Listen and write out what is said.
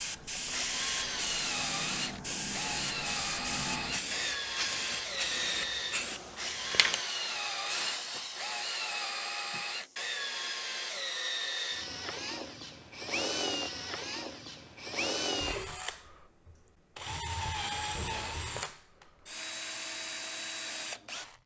(no speech)